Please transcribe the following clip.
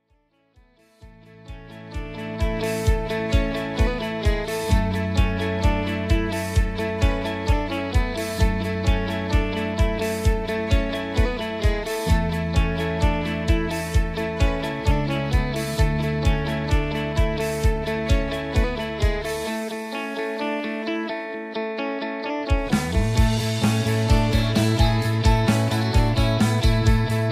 (no speech)